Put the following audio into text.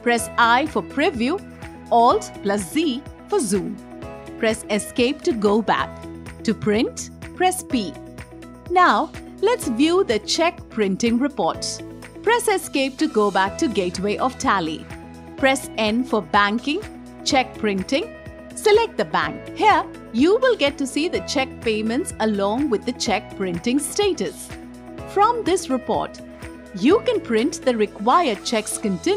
Press I for preview, Alt plus Z for zoom. Press Escape to go back. To print, press P. Now, let's view the check printing report. Press Escape to go back to Gateway of Tally. Press N for banking, check printing. Select the bank. Here, you will get to see the check payments along with the check printing status. From this report, you can print the required checks contingent